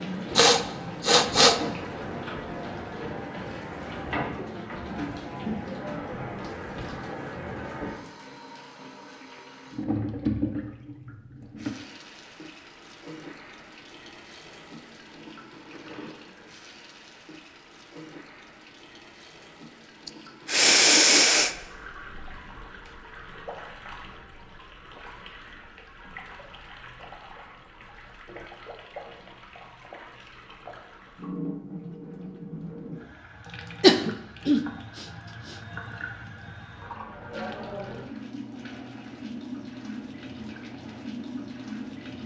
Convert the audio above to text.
(no speech)